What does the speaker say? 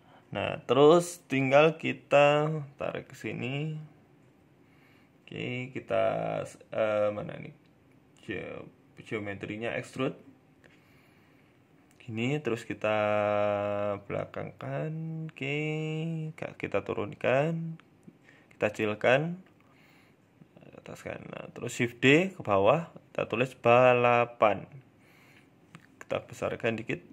Nah, terus tinggal kita tarik ke sini. Oke, kita mana nih? Geometrinya extrude. Gini, terus kita belakangkan. Oke, kita turunkan. Kita kecilkan. Ataskan. Nah, terus shift D ke bawah, kita tulis balapan. Kita besarkan dikit.